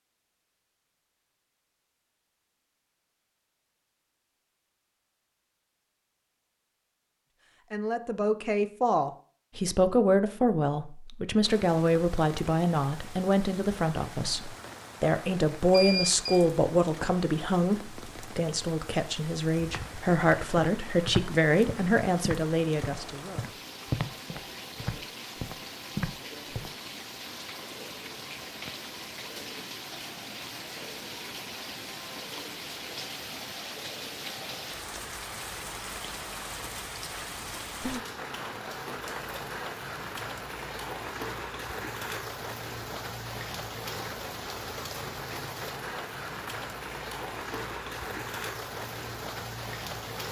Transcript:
and let the bouquet fall. He spoke a word of farewell, which Mr. Galloway replied to by a nod, and went into the front office. "There ain't a boy in the school but what'll come to be hung," danced old Ketch in his rage. Her heart fluttered, her cheek varied, and her answer to Lady Augusta rose.